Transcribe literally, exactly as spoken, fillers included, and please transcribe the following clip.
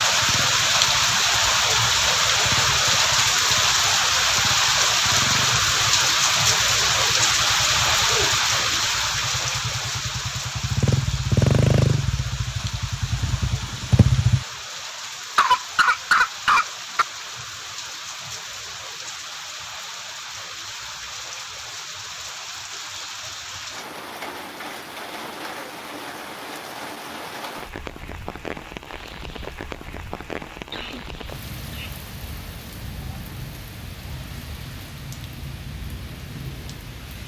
(no speech)